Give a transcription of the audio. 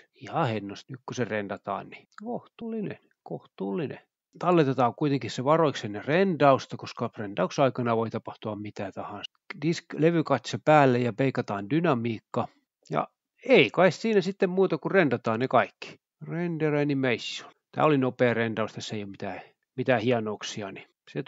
Ihan hennosti, nyt kun se rendataan, niin kohtuullinen. Talletetaan kuitenkin se varoiksi ennen rendausta, koska rendauksen aikana voi tapahtua mitä tahansa. Levykatse päälle ja peikataan dynamiikka. Ja ei kai siinä sitten muuta kuin rendataan ne kaikki. Render animation. Tämä oli nopea rendaus, tässä ei ole mitään hienouksia, niin se